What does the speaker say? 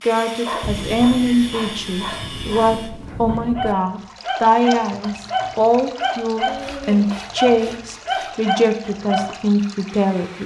Regarded as eminent virtue, what, oh my God, thy eyes, all pure and chaste, rejected as infidelity.